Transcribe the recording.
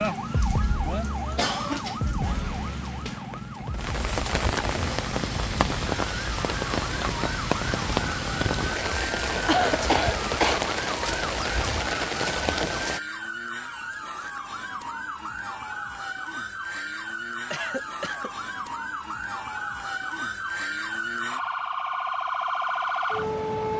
(no speech)